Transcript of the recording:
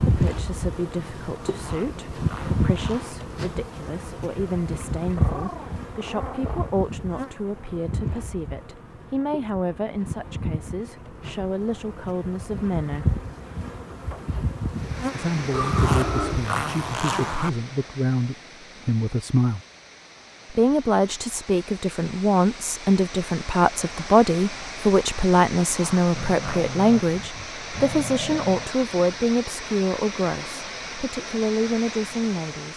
The purchase would be difficult to suit, capricious, ridiculous, or even disdainful, the shopkeeper ought not to appear to perceive it. He may, however, in such cases, show a little coldness of manner. Sandra interrupted the smile. She could see the peasant looked round him with a smile. Being obliged to speak of different wants and of different parts of the body, for which politeness has no appropriate language, the physician ought to avoid being obscure or gross, particularly when addressing ladies.